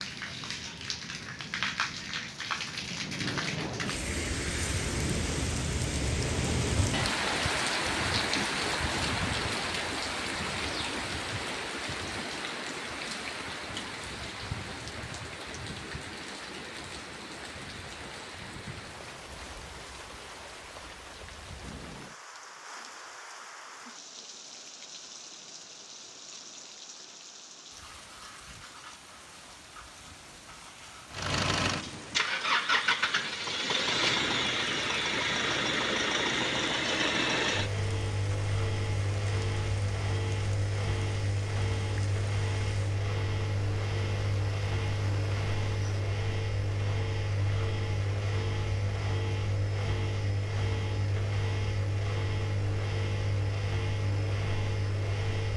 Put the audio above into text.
(no speech)